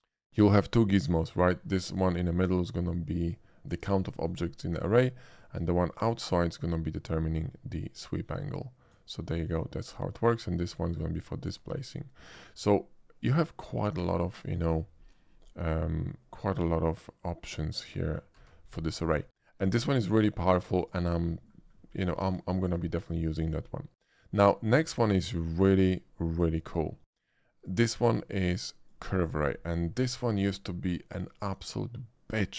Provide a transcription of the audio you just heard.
you'll have two gizmos, right? This one in the middle is going to be the count of objects in the array, and the one outside is going to be determining the sweep angle. So there you go, that's how it works, and this one's going to be for displacing. So you have quite a lot of, quite a lot of options here for this array. And this one is really powerful, and I'm going to be definitely using that one. Now, next one is really, really cool. This one is curve array, and this one used to be an absolute bitch